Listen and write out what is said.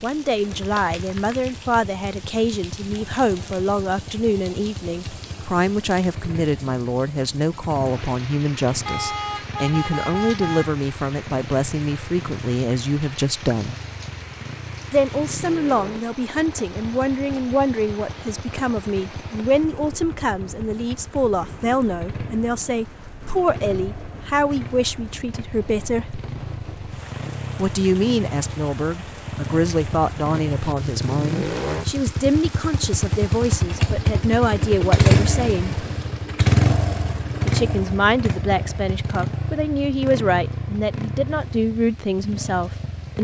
One day in July their mother and father had occasion to leave home for a long afternoon and evening. "Crime which I have committed, my lord, has no call upon human justice, and you can only deliver me from it by blessing me frequently, as you have just done." "Then all summer long they'll be hunting and wondering what has become of me, and when the autumn comes and the leaves fall off they'll know, and they'll say, 'Poor Ellie, how we wish we treated her better.'" "What do you mean?" asked Milburgh, a grisly thought dawning upon his mind. She was dimly conscious of their voices, but had no idea what they were saying. The chickens minded the black Spanish cock, for they knew he was right, and that he did not do rude things himself.